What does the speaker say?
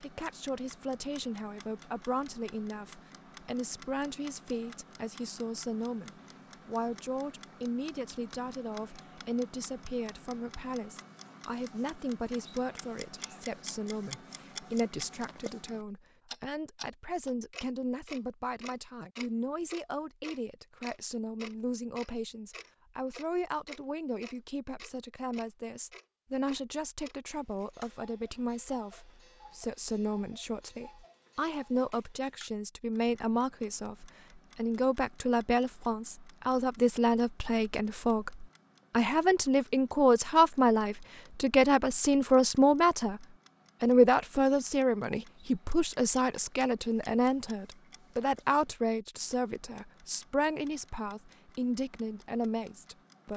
He cut short his flirtation, however, abruptly enough, and sprang to his feet as he saw Sir Norman, while George immediately darted off and disappeared from the palace. "I have nothing but his word for it," said Sir Norman, in a distracted tone, "and at present can do nothing but bite my tongue." "You noisy old idiot!" cried Sir Norman, losing all patience. "I will throw you out of the window if you keep up such a clamour as this." "Then I shall just take the trouble of admitting myself," said Sir Norman, shortly. "I have no objections to be made a marquis of, and go back to La Belle France, out of this land of plague and fog. I haven't lived in courts half my life to get up a scene for a small matter." And without further ceremony he pushed aside the skeleton and entered. But that outraged servitor sprang in his path, indignant and amazed.